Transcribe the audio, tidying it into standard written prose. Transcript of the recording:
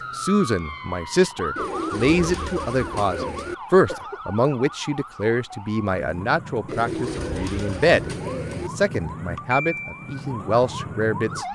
Susan, my sister, lays it to other causes. First, among which she declares to be my unnatural practice of reading in bed. Second, my habit of eating Welsh rarebits